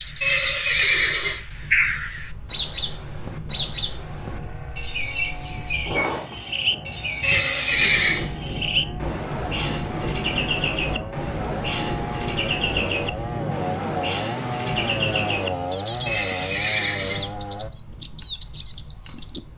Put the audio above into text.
(no speech)